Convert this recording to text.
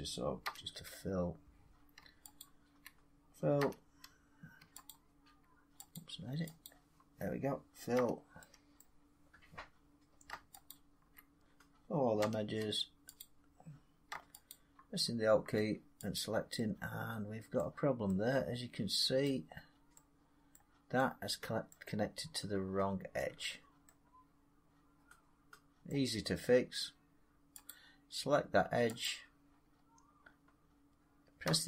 this up just to fill. Oops, made it. There we go. Fill all them edges. Pressing the Alt key and selecting, and we've got a problem there. As you can see, that has connected to the wrong edge. Easy to fix. Select that edge, press